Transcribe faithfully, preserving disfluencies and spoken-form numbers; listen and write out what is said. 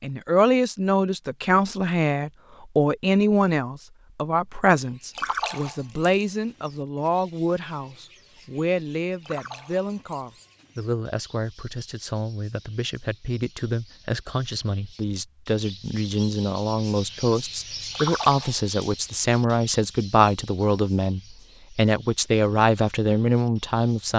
and the earliest notice the counselor had, or anyone else, of our presence was the blazing of the logwood house where lived that villain Carver. The little esquire protested solemnly that the bishop had paid it to them as conscience money. These desert regions and along most coasts, little offices at which the samurai says goodbye to the world of men, and at which they arrive after their minimum time of silence.